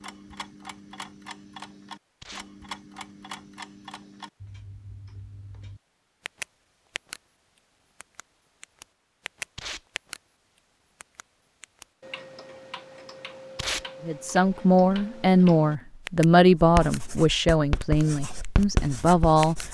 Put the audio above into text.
It had sunk more and more. The muddy bottom was showing plainly, and above all,